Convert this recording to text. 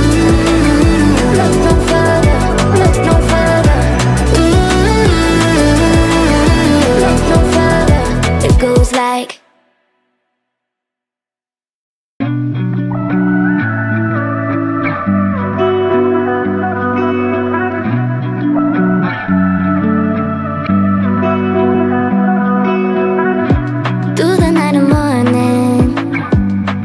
(no speech)